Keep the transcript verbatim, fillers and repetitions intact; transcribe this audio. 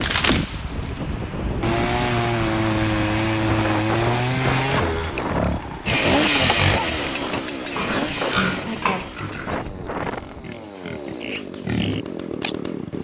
(no speech)